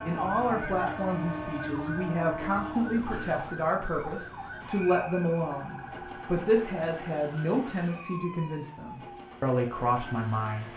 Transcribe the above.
In all our platforms and speeches, we have constantly protested our purpose to let them alone, but this has had no tendency to convince them. It really crossed my mind